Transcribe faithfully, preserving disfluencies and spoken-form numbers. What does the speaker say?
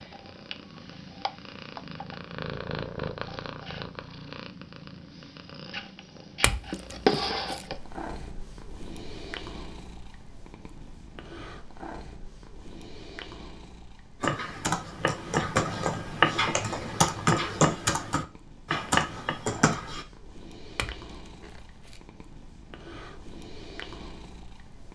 (no speech)